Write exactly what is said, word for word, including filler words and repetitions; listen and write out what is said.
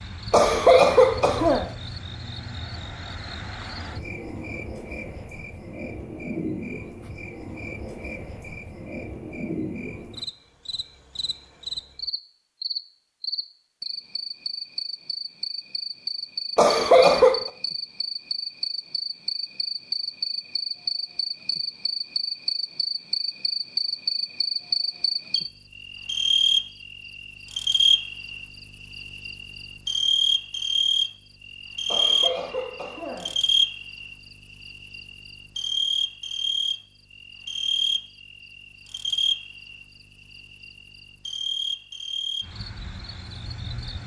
(no speech)